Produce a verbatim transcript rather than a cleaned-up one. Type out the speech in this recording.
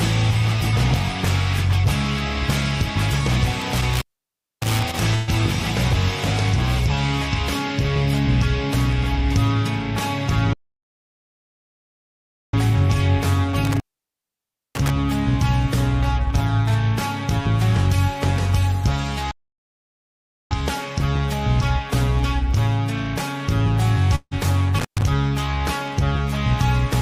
(no speech)